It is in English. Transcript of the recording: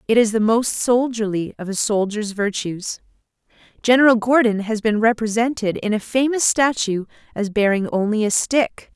It is the most soldierly of a soldier's virtues. General Gordon has been represented in a famous statue as bearing only a stick.